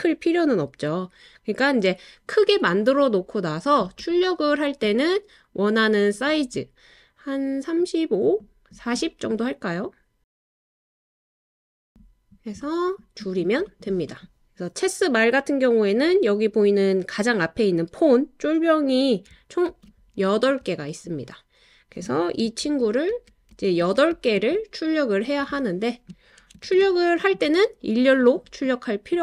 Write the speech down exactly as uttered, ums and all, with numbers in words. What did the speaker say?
클 필요는 없죠. 그러니까 이제 크게 만들어 놓고 나서 출력을 할 때는 원하는 사이즈 한 삼십오, 사십 정도 할까요? 해서 줄이면 됩니다. 그래서 체스 말 같은 경우에는 여기 보이는 가장 앞에 있는 폰, 쫄병이 총 여덟 개가 있습니다. 그래서 이 친구를 이제 여덟 개를 출력을 해야 하는데 출력을 할 때는 일렬로 출력할 필요가